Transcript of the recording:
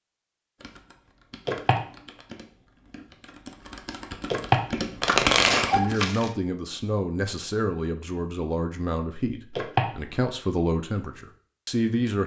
The mere melting of the snow necessarily absorbs a large amount of heat and accounts for the low temperature. See, these are